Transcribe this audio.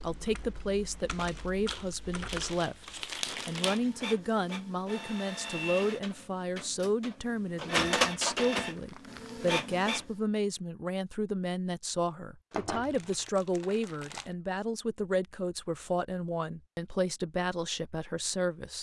I'll take the place that my brave husband has left." And running to the gun, Molly commenced to load and fire so determinedly and skillfully that a gasp of amazement ran through the men that saw her. The tide of the struggle wavered, and battles with the redcoats were fought and won, and placed a battleship at her service.